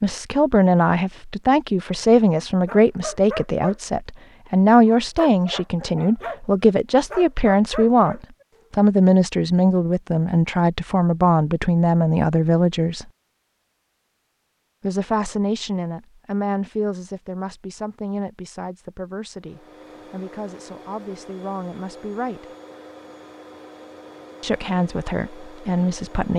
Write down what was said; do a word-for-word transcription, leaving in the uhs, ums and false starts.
Missus Kilburn and I have to thank you for saving us from a great mistake at the outset, and now your staying," she continued, "will give it just the appearance we want." Some of the ministers mingled with them and tried to form a bond between them and the other villagers. There's a fascination in it. A man feels as if there must be something in it besides the perversity, and because it's so obviously wrong, it must be right. Shook hands with her, and Missus Putney